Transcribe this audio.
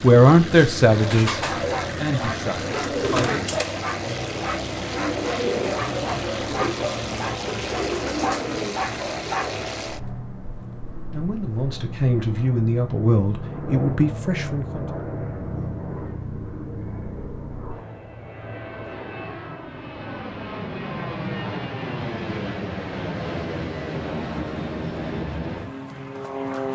Where aren't there savages? And he sighed. And when the monster came to view in the upper world, it would be fresh from contact.